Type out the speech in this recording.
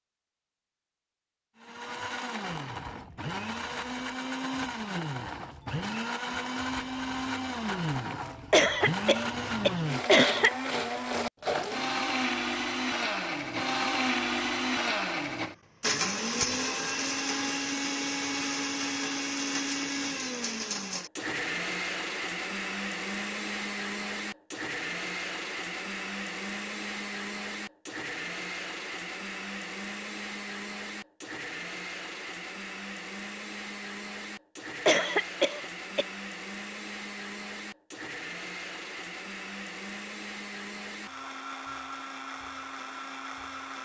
(no speech)